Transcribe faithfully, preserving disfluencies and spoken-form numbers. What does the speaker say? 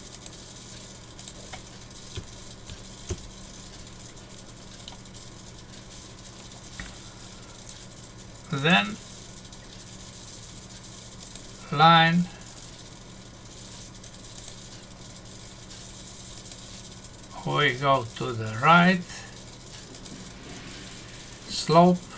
Then line we go to the right, slope